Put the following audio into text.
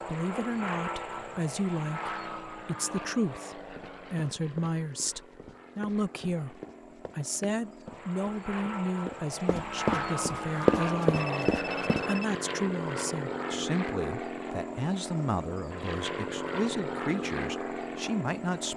Believe it or not, as you like. It's the truth, answered Meyerst. Now look here. I said nobody knew as much of this affair as I knew, and that's true also. Simply that as the mother of those exquisite creatures, she might not